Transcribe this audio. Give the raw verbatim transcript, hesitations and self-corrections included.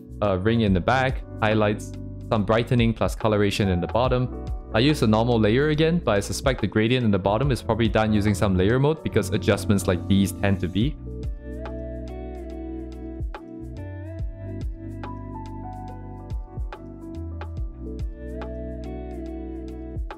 uh, ring in the back, highlights, some brightening plus coloration in the bottom. I use a normal layer again, but I suspect the gradient in the bottom is probably done using some layer mode because adjustments like these tend to be.